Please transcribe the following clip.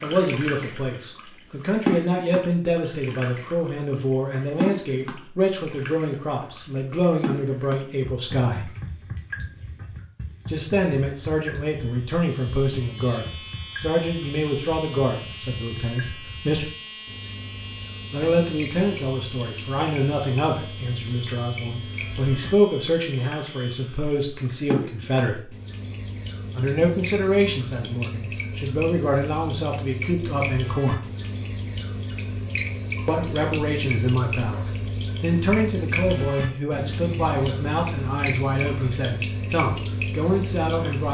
It was a beautiful place. The country had not yet been devastated by the cruel hand of war, and the landscape, rich with the growing crops, lay glowing under the bright April sky. Just then they met Sergeant Latham returning from posting a guard. "Sergeant, you may withdraw the guard," said the lieutenant. "Mr. "Better let the lieutenant tell the story, for I know nothing of it," answered Mr. Osborne, when he spoke of searching the house for a supposed concealed Confederate. "Under no consideration," said Morgan, "should Beauregard allow himself to be cooped up in corn. What reparation is in my power?" Then turning to the colored boy, who had stood by with mouth and eyes wide open, he said, "Tom, go in saddle and ride